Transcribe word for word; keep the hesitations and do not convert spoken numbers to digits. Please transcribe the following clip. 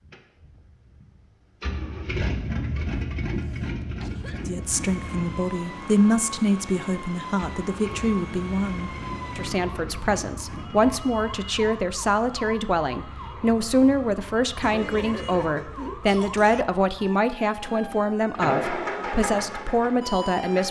Yet strength in the body, there must needs be hope in the heart that the victory would be won. Mister Sandford's presence, once more to cheer their solitary dwelling. No sooner were the first kind greetings over than the dread of what he might have to inform them of possessed poor Matilda and Miss